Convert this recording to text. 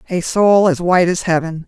a soul as white as heaven.